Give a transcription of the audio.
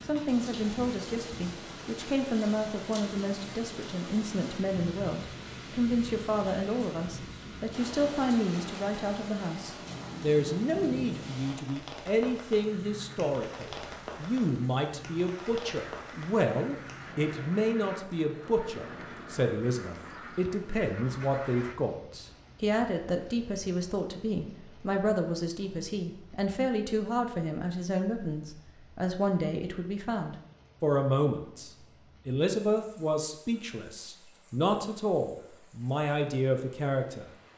Some things have been told us yesterday, which came from the mouth of one of the most desperate and insolent men in the world, to convince your father and all of us that you still find means to write out of the house. There's no need for you to be anything historical. You might be a butcher. Well, it may not be a butcher, said Elizabeth. It depends what they've got. He added that deep as he was thought to be, my brother was as deep as he, and fairly too hard for him at his own weapons, as one day it would be found. For a moment, Elizabeth was speechless. Not at all my idea of the character.